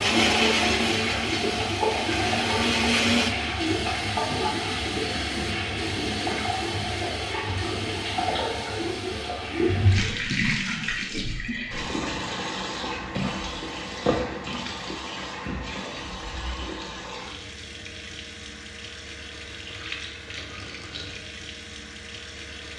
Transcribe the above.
(no speech)